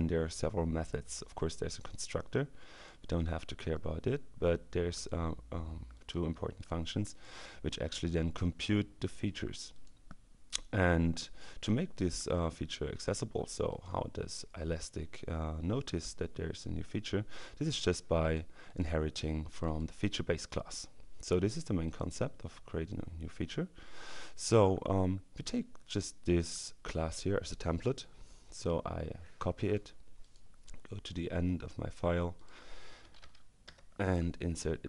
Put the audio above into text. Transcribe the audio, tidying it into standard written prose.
there are several methods. Of course, there's a constructor. We don't have to care about it, but there's two important functions which actually then compute the features. And to make this feature accessible, so how does Elastic notice that there's a new feature? This is just by inheriting from the feature base class. So this is the main concept of creating a new feature. So we take just this class here as a template. So I copy it, go to the end of my file, and insert